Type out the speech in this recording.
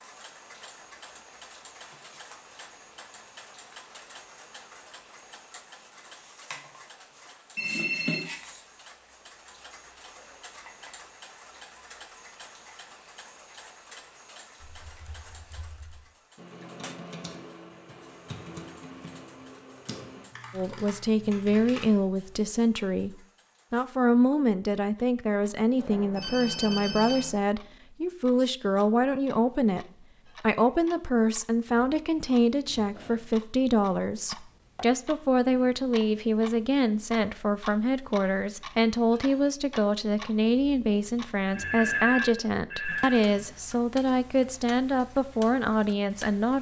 Was taken very ill with dysentery. Not for a moment did I think there was anything in the purse till my brother said, "You foolish girl, why don't you open it?" I opened the purse and found it contained a check for $50. Just before they were to leave he was again sent for from headquarters and told he was to go to the Canadian base in France as adjutant, that is, so that I could stand up before an audience and not